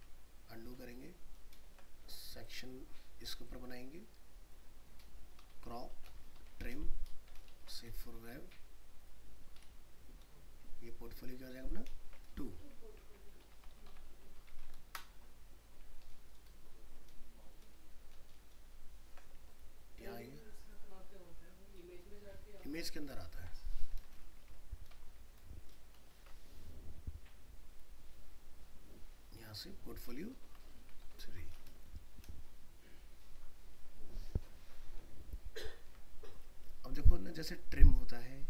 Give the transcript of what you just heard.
Undo करेंगे, section इसके ऊपर बनाएंगे, crop, trim, save for web, ये पोर्टफोलियो क्या हो जाएगा अपना 2। यहाँ इमेज के अंदर आता है। यहाँ से पोर्टफोलियो 3। अब देखो ना, जैसे ट्रिम होता है,